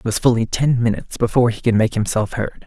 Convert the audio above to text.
was fully 10 minutes before he could make himself heard.